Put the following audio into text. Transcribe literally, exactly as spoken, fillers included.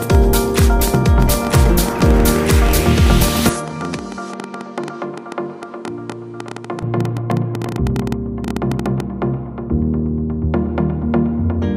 (no speech)